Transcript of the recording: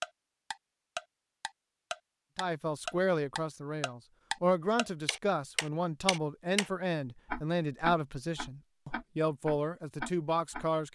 The tie fell squarely across the rails, or a grunt of disgust when one tumbled end for end and landed out of position, yelled Fuller as the two box cars